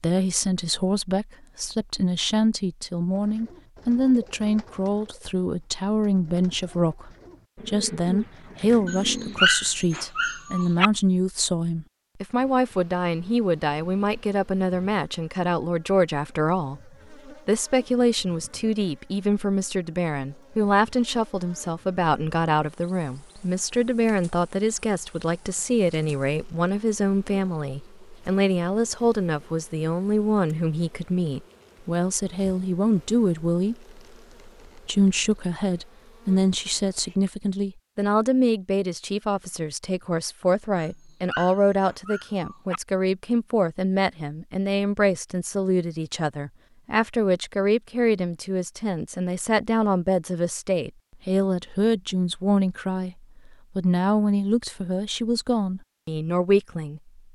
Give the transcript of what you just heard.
There he sent his horse back, slept in a shanty till morning, and then the train crawled through a towering bench of rock. Just then, Hale rushed across the street, and the mountain youth saw him. If my wife would die and he would die, we might get up another match and cut out Lord George after all. This speculation was too deep even for Mr. de Baron, who laughed and shuffled himself about and got out of the room. Mr. de Baron thought that his guest would like to see at any rate one of his own family, and Lady Alice Holdenough was the only one whom he could meet. Well, said Hale, he won't do it, will he? June shook her head, and then she said significantly, Then Aldemig bade his chief officers take horse forthright, and all rode out to the camp, whence Gharib came forth and met him, and they embraced and saluted each other. After which Gharib carried him to his tents, and they sat down on beds of estate. Hale had heard June's warning cry, but now when he looked for her she was gone. Nor weakling,